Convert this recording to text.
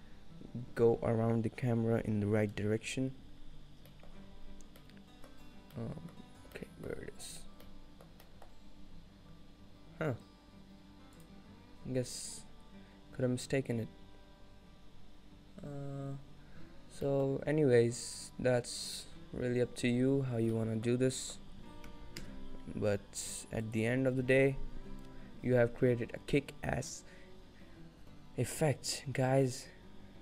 go around the camera in the right direction. Okay, where it is. I guess could have mistaken it. So anyways, that's really up to you how you want to do this, but at the end of the day, you have created a kick-ass effect, guys.